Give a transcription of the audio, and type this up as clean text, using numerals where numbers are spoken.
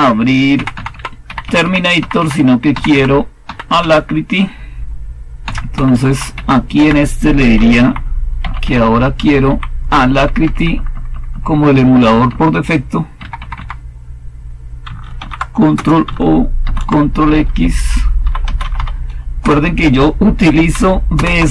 abrir Terminator, sino que quiero Alacrity. Entonces aquí en este le diría que ahora quiero Alacrity como el emulador por defecto. Control O, Control X. Recuerden que yo utilizo BS